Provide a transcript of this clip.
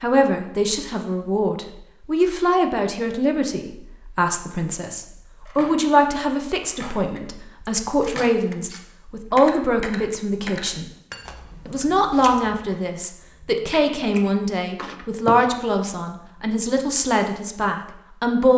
However, they should have a reward. Will you fly about here at liberty?" asked the Princess, "or would you like to have a fixed appointment as court ravens, with all the broken bits from the kitchen?" It was not long after this that Kay came one day with large gloves on, and his little sled at his back, and bawled